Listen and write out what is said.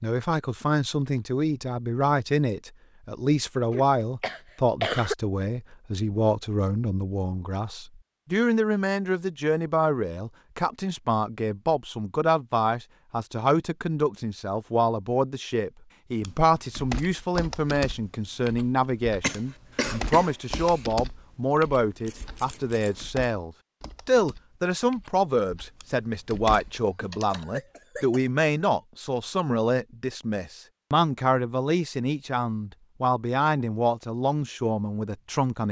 Now, if I could find something to eat, I'd be right in it, at least for a while, thought the castaway as he walked around on the warm grass. During the remainder of the journey by rail, Captain Spark gave Bob some good advice as to how to conduct himself while aboard the ship. He imparted some useful information concerning navigation and promised to show Bob more about it after they had sailed. "Still, there are some proverbs," said Mr. Whitechoker blandly, "that we may not so summarily dismiss." The man carried a valise in each hand, while behind him walked a longshoreman with a trunk on